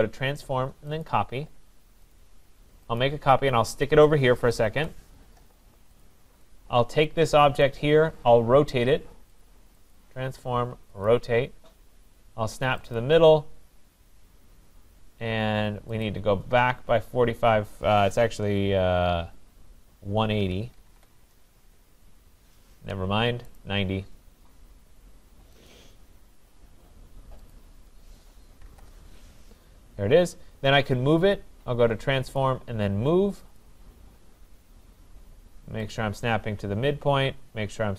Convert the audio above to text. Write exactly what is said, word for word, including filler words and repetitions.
Go to transform and then copy. I'll make a copy and I'll stick it over here for a second. I'll take this object here, I'll rotate it. Transform, rotate. I'll snap to the middle. And we need to go back by forty-five. Uh, it's actually uh, one eighty. Never mind, ninety. There it is. Then I can move it. I'll go to transform and then move. Make sure I'm snapping to the midpoint. Make sure I'm